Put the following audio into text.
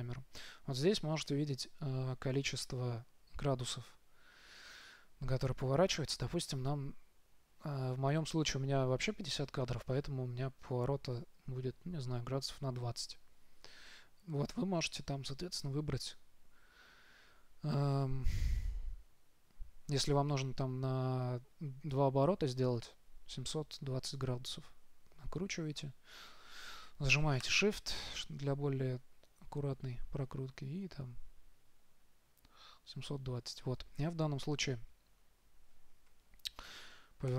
таймером. Вот здесь можете видеть количество градусов, на которые поворачивается. Допустим, в моем случае у меня вообще 50 кадров, поэтому у меня поворота будет, не знаю, градусов на 20. Вот, вы можете там, соответственно, выбрать, если вам нужно там на 2 оборота сделать, 720 градусов. Накручиваете, зажимаете Shift для более аккуратной прокрутки и там 720. Вот, я в данном случае